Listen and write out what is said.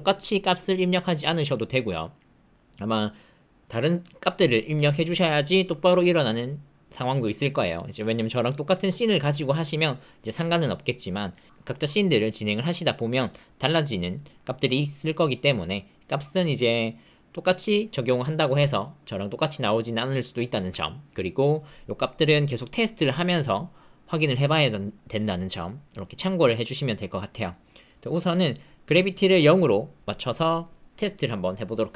똑같이 값을 입력하지 않으셔도 되고요. 아마 다른 값들을 입력해 주셔야지 똑바로 일어나는 상황도 있을 거예요. 이제 왜냐면 저랑 똑같은 씬을 가지고 하시면 이제 상관은 없겠지만 각자 씬들을 진행을 하시다 보면 달라지는 값들이 있을 거기 때문에 값은 이제 똑같이 적용한다고 해서 저랑 똑같이 나오지는 않을 수도 있다는 점, 그리고 이 값들은 계속 테스트를 하면서 확인을 해봐야 된다는 점, 이렇게 참고를 해주시면 될 것 같아요. 우선은 그래비티를 0으로 맞춰서 테스트를 한번 해보도록